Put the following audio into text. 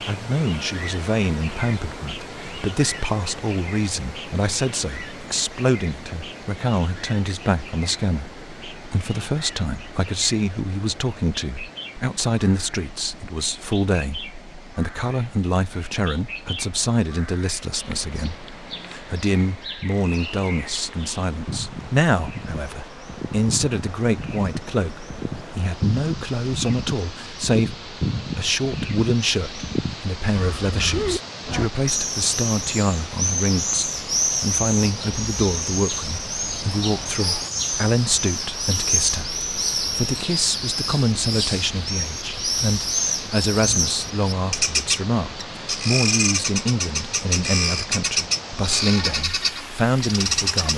I'd known she was a vain and pampered brat, but this passed all reason, and I said so, exploding at her. Rakhal had turned his back on the scanner, and for the first time I could see who he was talking to. Outside in the streets it was full day, and the colour and life of Charon had subsided into listlessness again, a dim, morning dullness and silence. Now, however, instead of the great white cloak, he had no clothes on at all, save a short woolen shirt and a pair of leather shoes. She replaced the starred tiara on her ringlets, and finally opened the door of the workroom, and we walked through. Alan stooped and kissed her, for the kiss was the common salutation of the age, and, as Erasmus long afterwards remarked, more used in England than in any other country. Bustling Dame found the needful garment